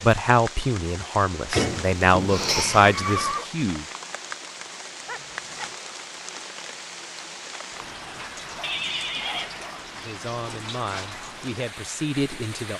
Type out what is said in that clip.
But how puny and harmless they now looked beside this huge... His arm and mine, we had proceeded into the